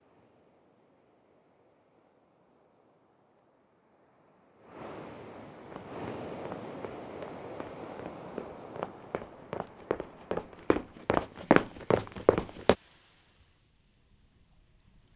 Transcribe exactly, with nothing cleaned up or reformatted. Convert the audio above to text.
(no speech)